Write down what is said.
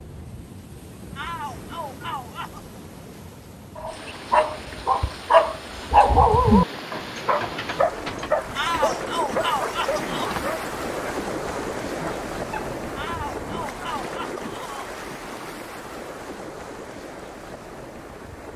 (no speech)